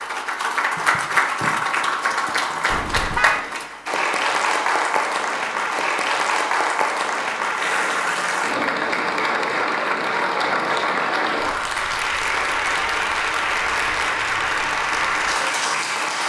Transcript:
(no speech)